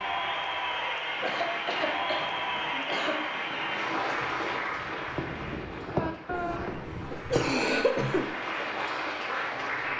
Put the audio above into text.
(no speech)